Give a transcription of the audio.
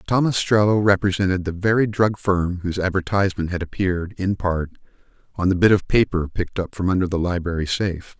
Thomas Strello represented the very drug firm whose advertisement had appeared, in part, on the bit of paper picked up from under the library safe.